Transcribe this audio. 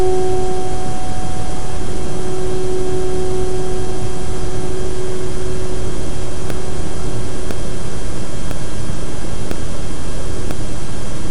(no speech)